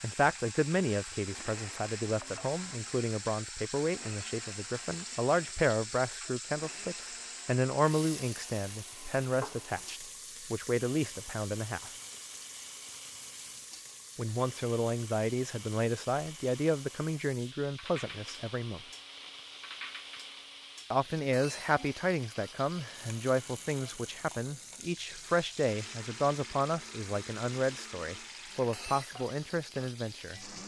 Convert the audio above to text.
In fact, a good many of Katie's presents had to be left at home, including a bronze paperweight in the shape of a griffin, a large pair of brass screw candlesticks, and an ormolu inkstand with a pen rest attached, which weighed at least 1.5 pounds. When once her little anxieties had been laid aside, the idea of the coming journey grew in pleasantness every moment. It often is happy tidings that come, and joyful things which happen. Each fresh day, as it dawns upon us, is like an unread story, full of possible interest and adventure,